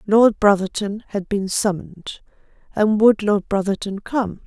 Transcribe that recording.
Lord Brotherton had been summoned, and would Lord Brotherton come?